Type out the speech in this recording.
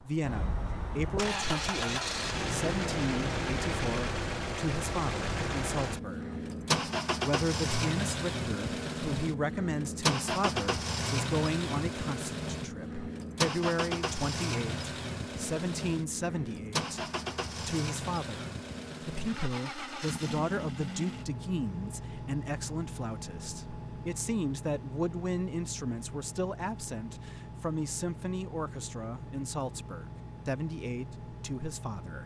Vienna, April 28, 1784, to his father in Salzburg. Whether the pianist Richter, who he recommends to his father, was going on a concert trip, February 28, 1778, to his father. The pupil was the daughter of the Duc de Guines, an excellent flautist. It seems that woodwind instruments were still absent from a symphony orchestra in Salzburg, 78, to his father.